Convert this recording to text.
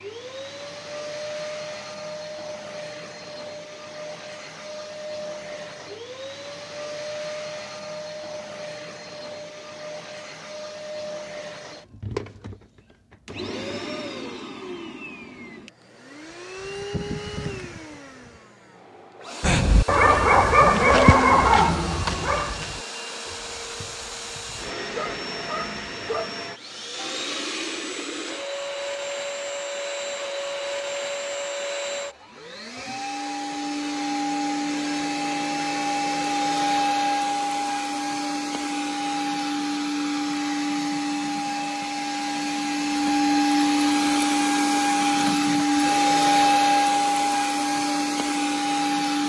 (no speech)